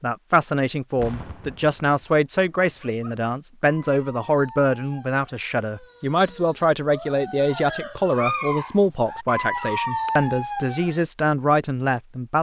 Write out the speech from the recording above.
That fascinating form, that just now swayed so gracefully in the dance, bends over the horrid burden without a shudder. You might as well try to regulate the Asiatic cholera or the smallpox by taxation. Diseases stand right and left and